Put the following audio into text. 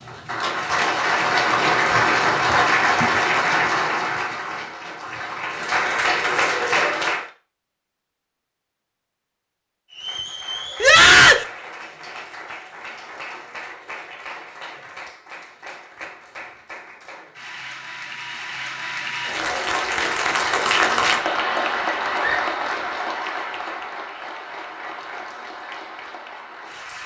(no speech)